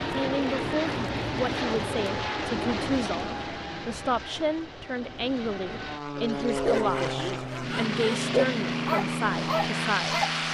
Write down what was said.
feeling before what he would say to Kutuzov. Rostopchin turned angrily in his galosh and gazed sternly from side to side.